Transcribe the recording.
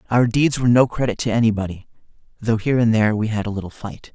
Our deeds were no credit to anybody, though here and there we had a little fight.